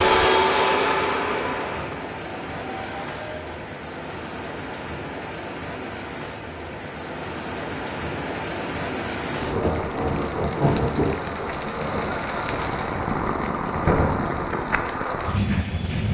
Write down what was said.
(no speech)